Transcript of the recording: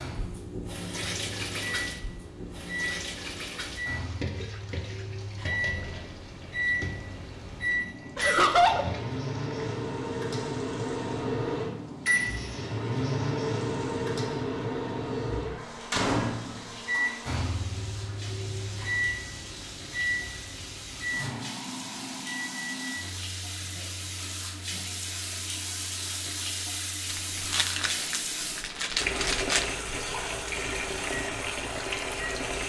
(no speech)